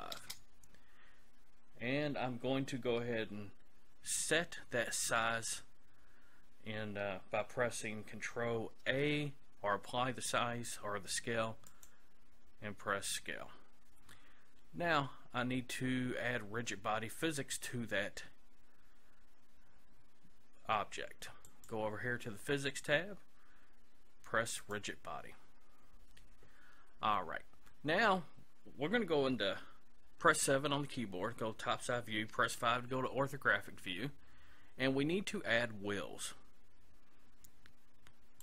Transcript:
And I'm going to go ahead and set that size and by pressing Control A, or apply the size or the scale and press scale. Now I need to add rigid body physics to that object. Go over here to the physics tab, press rigid body. Alright, now we're going to go into press 7 on the keyboard, go top side view, press 5 to go to orthographic view, and we need to add wheels.